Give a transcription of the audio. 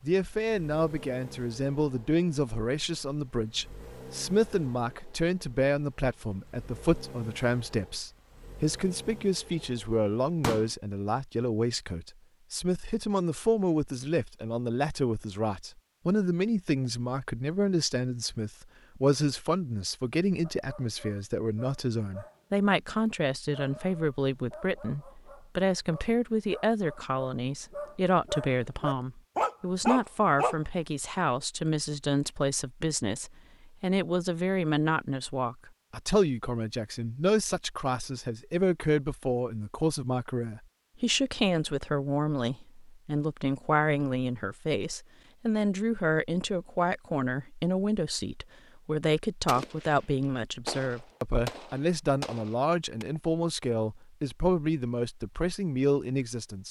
The affair now began to resemble the doings of Horatius on the bridge. Smith and Mark turned to bay on the platform at the foot of the tram steps. His conspicuous features were a long nose and a light yellow waistcoat. Smith hit him on the former with his left and on the latter with his right. One of the many things Mark could never understand in Smith was his fondness for getting into atmospheres that were not his own. They might contrast it unfavorably with Britain, but as compared with the other colonies, it ought to bear the palm. It was not far from Peggy's house to Mrs. Dunn's place of business, and it was a very monotonous walk. I tell you, Comrade Jackson, no such crisis has ever occurred before in the course of my career. He shook hands with her warmly, and looked inquiringly in her face, and then drew her into a quiet corner in a window seat, where they could talk without being much observed. Supper, unless done on a large and informal scale, is probably the most depressing meal in existence.